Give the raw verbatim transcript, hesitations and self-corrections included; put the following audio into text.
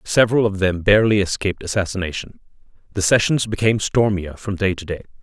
Several of them barely escaped assassination. The sessions became stormier from day to day.